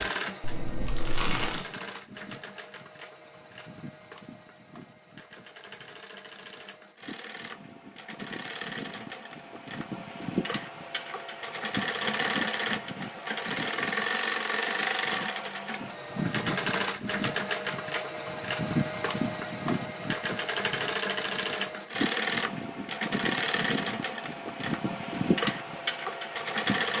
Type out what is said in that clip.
(no speech)